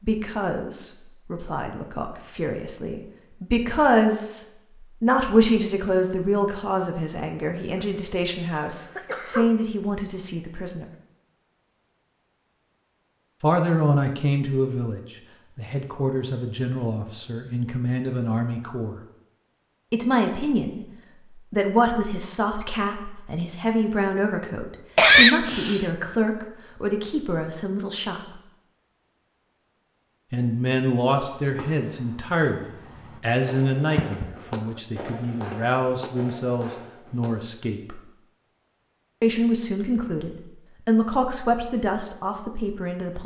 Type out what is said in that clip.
"Because," replied Lecoq furiously, "because..." Not wishing to disclose the real cause of his anger, he entered the station house, saying that he wanted to see the prisoner. Farther on I came to a village, the headquarters of a general officer in command of an army corps. It's my opinion that what with his soft cap and his heavy brown overcoat, he must be either a clerk or the keeper of some little shop. And men lost their heads entirely, as in a nightmare from which they could neither rouse themselves nor escape. The operation was soon concluded, and Lecoq swept the dust off the paper into the